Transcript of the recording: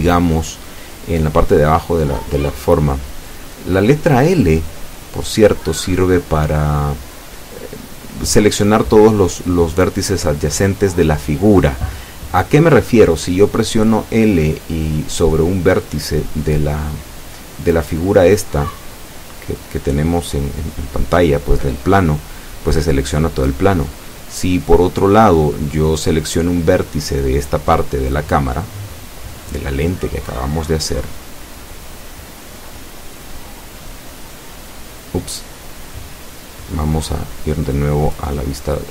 digamos, en la parte de abajo de la forma. La letra L, por cierto, sirve para seleccionar todos los vértices adyacentes de la figura. ¿A qué me refiero? Si yo presiono L y sobre un vértice de la figura esta que tenemos en pantalla, pues del plano, pues se selecciona todo el plano. Si por otro lado yo selecciono un vértice de esta parte de la cámara, de la lente que acabamos de hacer, vamos a ir de nuevo a la vista